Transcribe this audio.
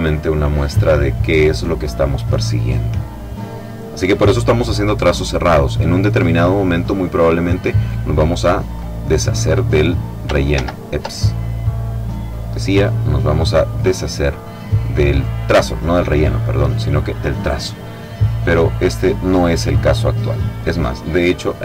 una muestra de qué es lo que estamos persiguiendo. Así que por eso estamos haciendo trazos cerrados. En un determinado momento muy probablemente nos vamos a deshacer del relleno. Decía, nos vamos a deshacer del trazo, no del relleno, perdón, sino que del trazo. Pero este no es el caso actual. Es más, de hecho,